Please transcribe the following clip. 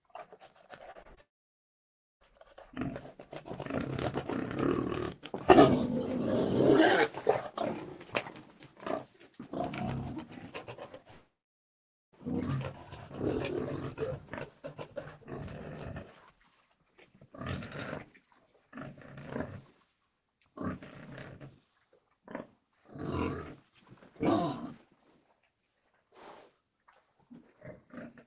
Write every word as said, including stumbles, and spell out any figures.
(no speech)